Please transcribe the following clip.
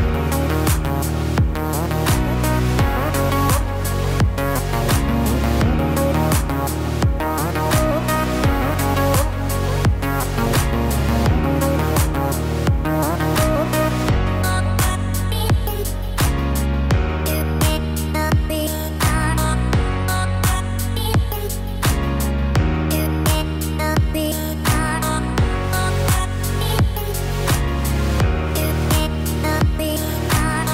(no speech)